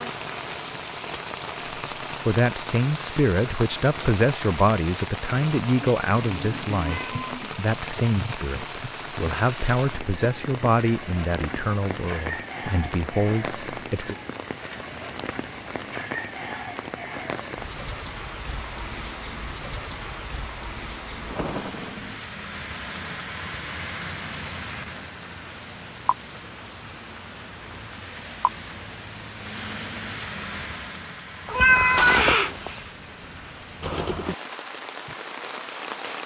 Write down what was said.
For that same Spirit which doth possess your bodies at the time that ye go out of this life, that same Spirit will have power to possess your body in that eternal world. And behold, it will...